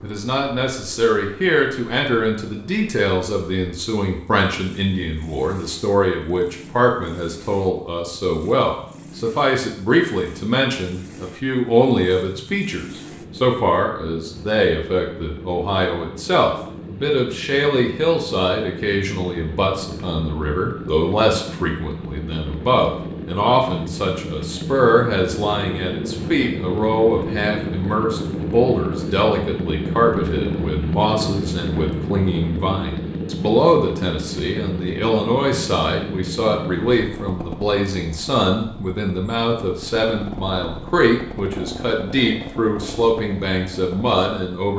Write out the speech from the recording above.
It is not necessary here to enter into the details of the ensuing French and Indian War, the story of which Parkman has told us so well. Suffice it briefly to mention a few only of its features, so far as they affect the Ohio itself. A bit of shaly hillside occasionally abuts upon the river, though less frequently than above, and often such a spur has lying at its feet a row of half-immersed boulders delicately carpeted with mosses and with clinging vines. Below the Tennessee, on the Illinois side, we sought relief from the blazing sun within the mouth of 7 Mile Creek, which is cut deep through sloping banks of mud and over